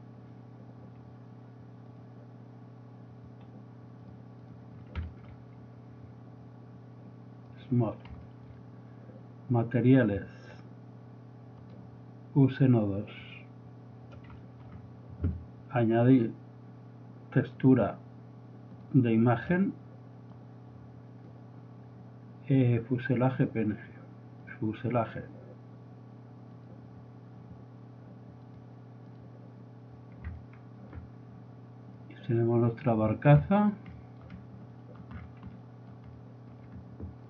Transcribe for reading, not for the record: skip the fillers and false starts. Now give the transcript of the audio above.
Smart. Materiales. U-Nodos. Añadir textura de imagen. Fuselaje PNG. Fuselaje. Tenemos nuestra barcaza.